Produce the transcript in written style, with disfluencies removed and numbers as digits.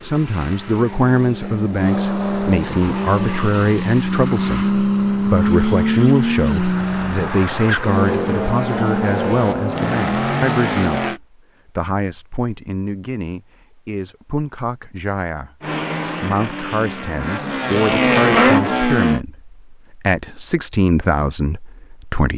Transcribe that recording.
Sometimes the requirements of the banks may seem arbitrary and troublesome, but reflection will show that they safeguard the depositor as well as the bank. Hybrid note: the highest point in New Guinea is Puncak Jaya, Mount Carstens, or the Carstens Pyramid, at 16,020